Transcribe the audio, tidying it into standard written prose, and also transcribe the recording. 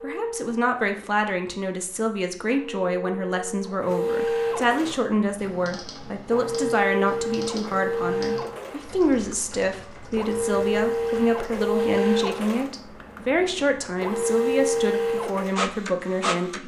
Perhaps it was not very flattering to notice Sylvia's great joy when her lessons were over, sadly shortened as they were by Philip's desire not to be too hard upon her. "My fingers is stiff," pleaded Sylvia, holding up her little hand and shaking it. A very short time, Sylvia stood before him with her book in her hand,